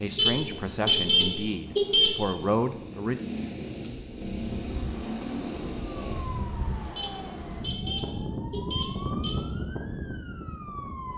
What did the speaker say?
A strange procession indeed, for a road